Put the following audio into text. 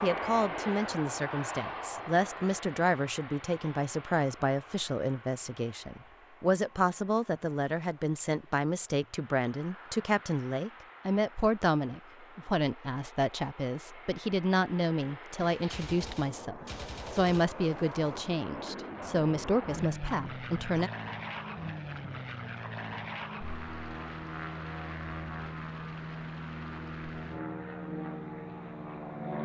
He had called to mention the circumstance, lest Mr. Driver should be taken by surprise by official investigation. Was it possible that the letter had been sent by mistake to Brandon, to Captain Lake? I met poor Dominic. What an ass that chap is. But he did not know me till I introduced myself. So I must be a good deal changed. So Miss Dorcas must pack and turn out.